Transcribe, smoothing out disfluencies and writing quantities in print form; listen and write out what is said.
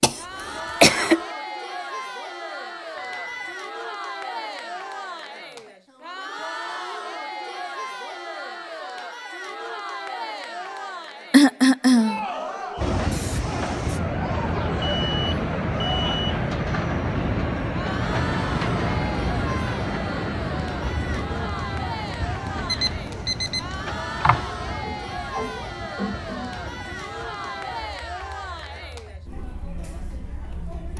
(no speech)